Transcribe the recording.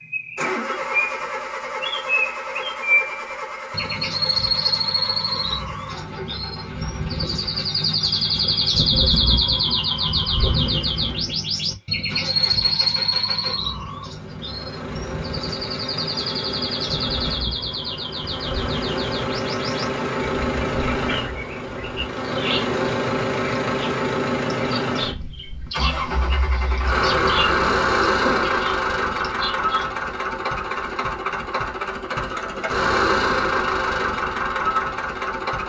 (no speech)